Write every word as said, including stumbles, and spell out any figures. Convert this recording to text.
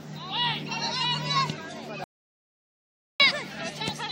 (no speech)